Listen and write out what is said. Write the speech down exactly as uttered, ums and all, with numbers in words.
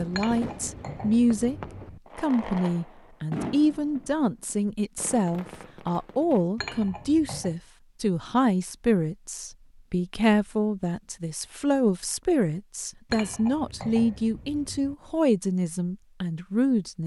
lights, music, company, and even dancing itself are all conducive to high spirits. Be careful that this flow of spirits does not lead you into hoydenism and rudeness.